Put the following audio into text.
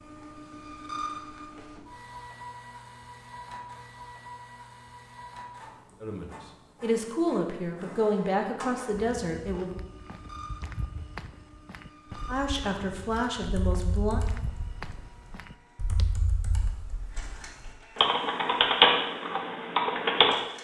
It is cool up here, but going back across the desert, it will flash after flash of the most blunt.